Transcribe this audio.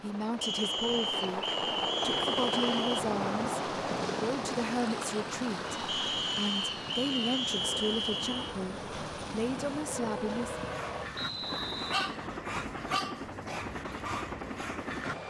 He mounted his palfrey, took the body in his arms, rode to the hermit's retreat, and, gaining entrance to a little chapel, laid on a slab in his...